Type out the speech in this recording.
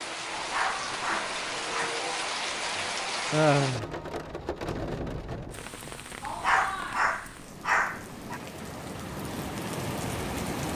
(no speech)